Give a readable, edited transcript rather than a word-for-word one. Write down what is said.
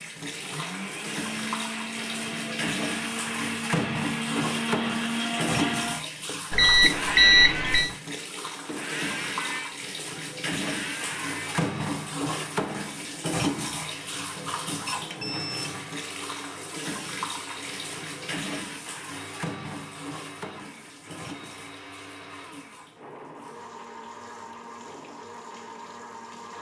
(no speech)